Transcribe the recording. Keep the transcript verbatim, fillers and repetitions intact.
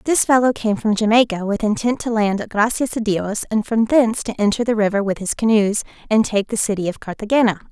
This fellow came from Jamaica with intent to land at Gracias a Dios and from thence to enter the river with his canoes and take the city of Cartagena.